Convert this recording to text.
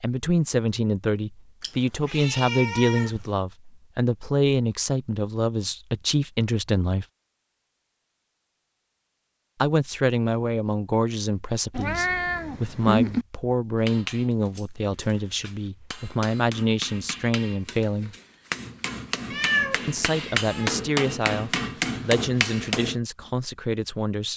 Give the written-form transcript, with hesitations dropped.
and between 17 and 30, the utopians have their dealings with love, and the play and excitement of love is a chief interest in life. I went threading my way among gorges and precipices, with my poor brain dreaming of what the alternative should be, with my imagination straining and failing. In sight of that mysterious isle, legends and traditions consecrate its wonders.